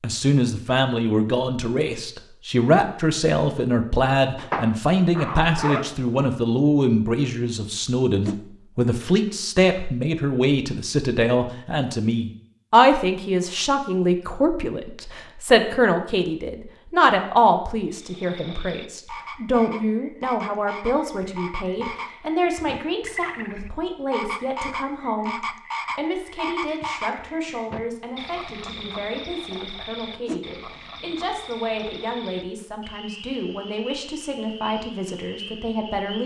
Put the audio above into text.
As soon as the family were gone to rest, she wrapped herself in her plaid, and finding a passage through one of the low embrasures of Snowdon, with a fleet step made her way to the citadel and to me. "I think he is shockingly corpulent," said Colonel Katydid, not at all pleased to hear him praised. "Don't you know how our bills were to be paid? And there's my green satin with point lace yet to come home." And Miss Katydid shrugged her shoulders and affected to be very busy with Colonel Katydid, in just the way that young ladies sometimes do when they wish to signify to visitors that they had better leave.